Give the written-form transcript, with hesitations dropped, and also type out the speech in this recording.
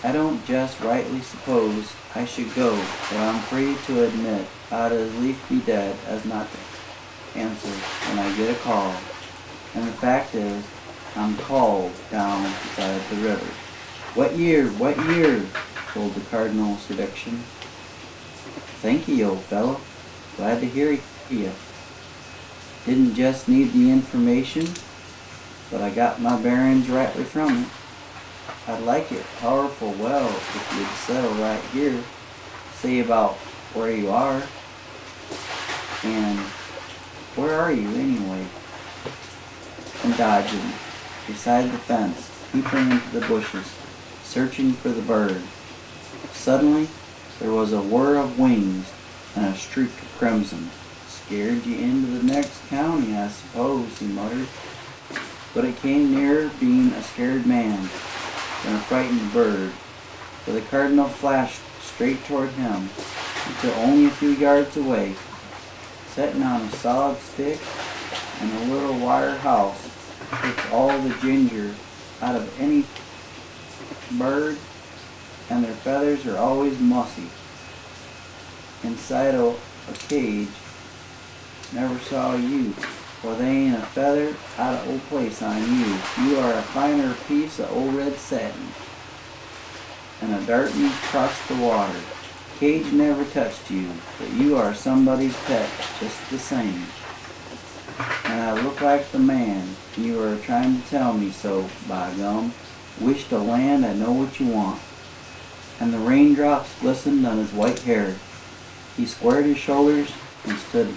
I don't just rightly suppose I should go, but I'm free to admit I'd as lief be dead as not to answer when I get a call. And the fact is, I'm called down beside the river. What year? What year? Told the Cardinal Seduction. Thank ye, old fellow. Glad to hear ye. Didn't just need the information, but I got my bearings rightly from it. I'd like it powerful well if you'd settle right here, say about where you are. And where are you anyway? I'm dodging, beside the fence, peeping into the bushes, searching for the bird. Suddenly, there was a whir of wings and a streak of crimson. Scared you into the next county, I suppose, he muttered. But it came nearer being a scared man than a frightened bird, for the Cardinal flashed straight toward him until only a few yards away, sitting on a solid stick in a little wire house, took all the ginger out of any bird, and their feathers are always mussy. Inside a cage, never saw you, for they ain't a feather out of old place on you. You are a finer piece of old red satin, and a darting across the water. Cage never touched you, but you are somebody's pet just the same. And I look like the man, and you are trying to tell me so, by gum. Wish to land I know what you want. And the raindrops glistened on his white hair. He squared his shoulders and stood